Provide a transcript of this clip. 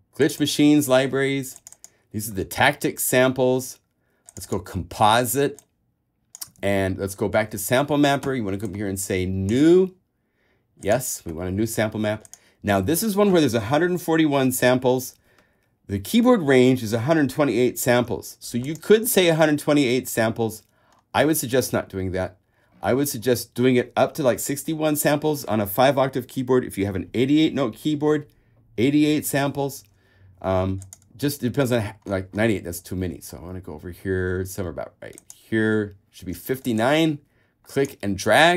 Glitch Machines libraries. These are the tactics samples. Let's go composite. And let's go back to sample mapper. You want to come here and say new. Yes, we want a new sample map. Now this is one where there's 141 samples. The keyboard range is 128 samples. So you could say 128 samples. I would suggest not doing that. I would suggest doing it up to like 61 samples on a 5-octave keyboard. If you have an 88-note keyboard, 88 samples. Just depends on, like 98, that's too many. So I want to go over here, somewhere about right here. Should be 59. Click and drag.